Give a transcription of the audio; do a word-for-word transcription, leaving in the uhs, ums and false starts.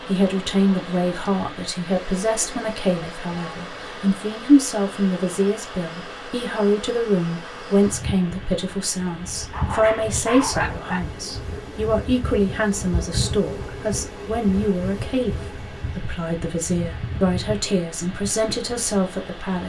He had retained the brave heart that he had possessed when a caliph, however, and freeing himself from the vizier's bill, he hurried to the room whence came the pitiful sounds. "For I may say so, Your Highness, you are equally handsome as a stork as when you were a caliph," replied the vizier, dried her tears, and presented herself at the palace